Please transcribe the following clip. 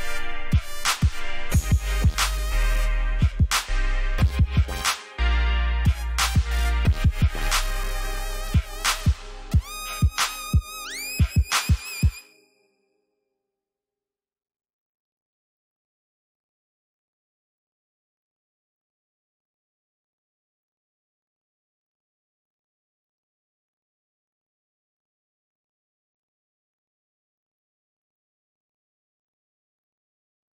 (no speech)